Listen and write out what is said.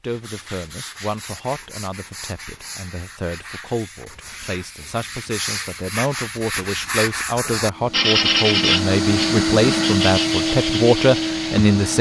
over the furnace, one for hot, another for tepid, and the third for cold water, placed in such positions that the amount of water which flows out of the hot water cauldron may be replaced from that for tepid water, and in the